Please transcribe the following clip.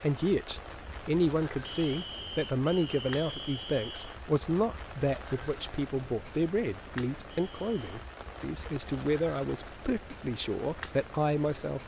And yet, anyone could see that the money given out at these banks was not that with which people bought their bread, meat and clothing. As to whether I was perfectly sure that I myself